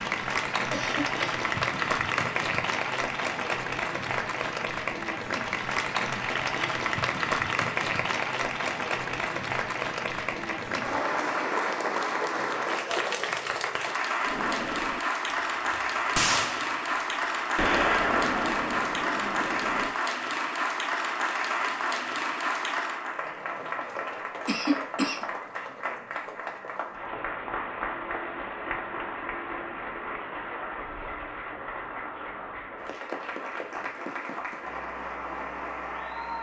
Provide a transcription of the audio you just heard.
(no speech)